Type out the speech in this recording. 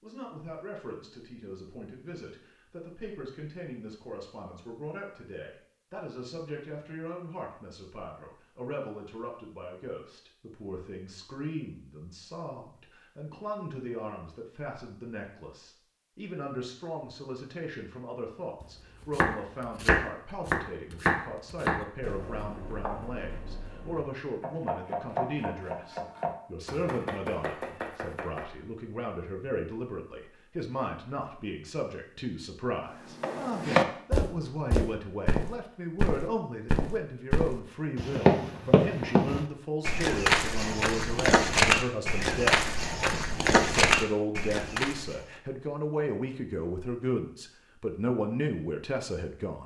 was not without reference to Tito's appointed visit that the papers containing this correspondence were brought out today. That is a subject after your own heart, Messer Padro, a revel interrupted by a ghost. The poor thing screamed and sobbed, and clung to the arms that fastened the necklace. Even under strong solicitation from other thoughts, Romola found her heart palpitating as she caught sight of a pair of round brown legs, or of a short woman in the contadina dress. "Your servant, Madonna," said Bratti, looking round at her very deliberately, his mind not being subject to surprise. "Ah, yes, that was why you went away, and left me word only that you went of your own free will." From him she learned the full story of Savonarola's arrest and of her husband's death. Except that old Death Lisa had gone away a week ago with her goods, but no one knew where Tessa had gone.